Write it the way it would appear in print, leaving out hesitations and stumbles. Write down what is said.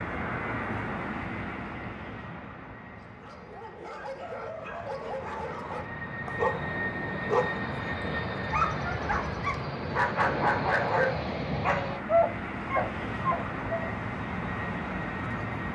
(no speech)